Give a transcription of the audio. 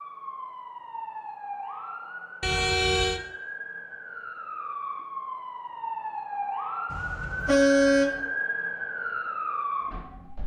(no speech)